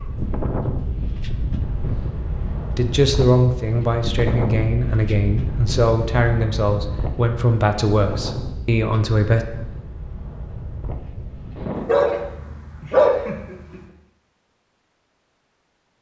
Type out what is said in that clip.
did just the wrong thing by straining again and again, and so tiring themselves went from bad to worse, onto a better.